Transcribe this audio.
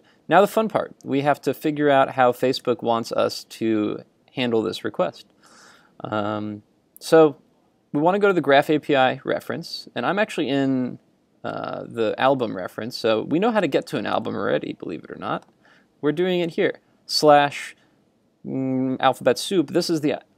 Now the fun part. We have to figure out how Facebook wants us to handle this request. So we want to go to the Graph API reference, and I'm actually in the album reference, so we know how to get to an album already, believe it or not. We're doing it here, / alphabet soup. This is the